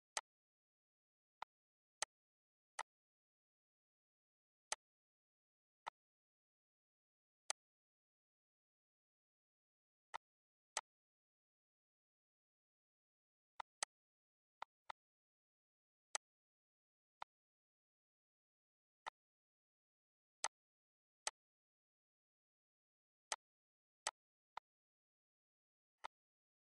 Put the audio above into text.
(no speech)